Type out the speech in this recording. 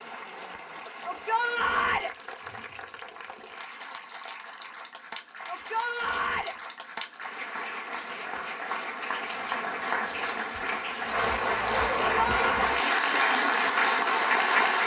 Oh, God! Oh, God!